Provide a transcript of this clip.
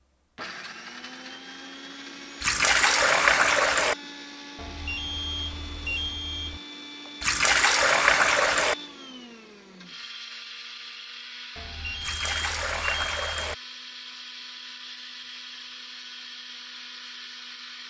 (no speech)